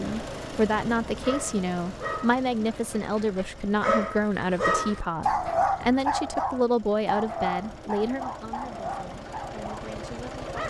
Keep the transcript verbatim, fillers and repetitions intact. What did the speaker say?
Were that not the case, you know, my magnificent elderbush could not have grown out of the teapot. And then she took the little boy out of bed, laid her on her bosom, and the branches of the